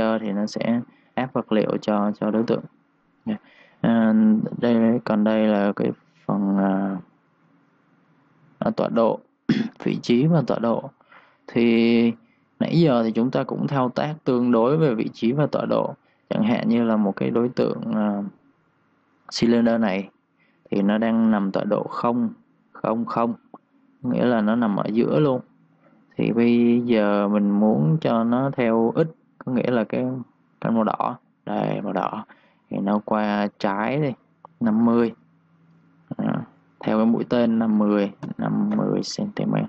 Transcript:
thì nó sẽ áp vật liệu cho đối tượng. Còn đây là cái phần tọa độ, vị trí và tọa độ. Thì nãy giờ thì chúng ta cũng thao tác tương đối về vị trí và tọa độ. Chẳng hạn như là một cái đối tượng cylinder này thì nó đang nằm tọa độ 0, 0, 0, nghĩa là nó nằm ở giữa luôn. Thì bây giờ mình muốn cho nó theo x, có nghĩa là cái màu đỏ, đây màu đỏ, thì nó qua trái đi, 50, theo cái mũi tên 50 cm.